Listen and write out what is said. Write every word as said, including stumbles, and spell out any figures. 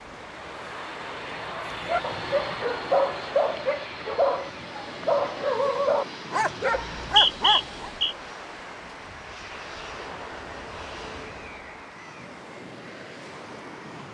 (no speech)